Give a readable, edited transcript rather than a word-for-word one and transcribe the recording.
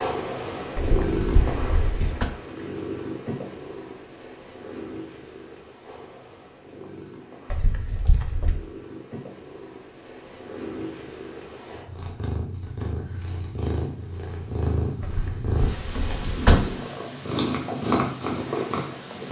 (no speech)